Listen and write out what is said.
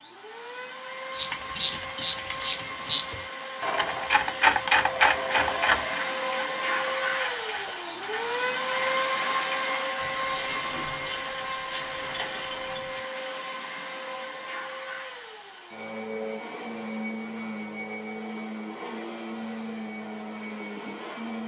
(no speech)